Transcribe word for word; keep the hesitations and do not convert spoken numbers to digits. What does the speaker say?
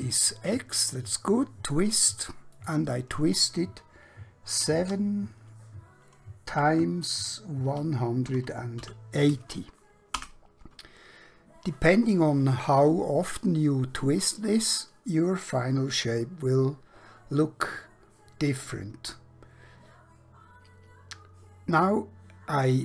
is X, that's good, twist, and I twist it seven times one hundred eighty. Depending on how often you twist this, your final shape will look different. Now I